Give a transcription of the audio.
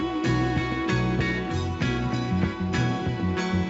(no speech)